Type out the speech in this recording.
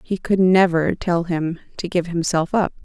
He could never tell him to give himself up.